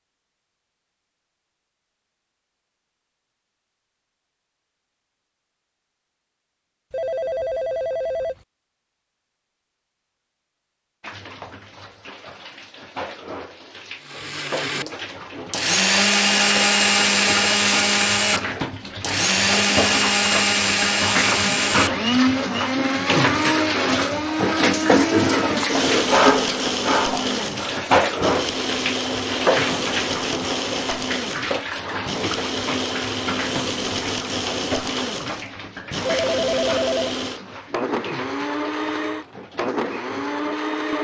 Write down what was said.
(no speech)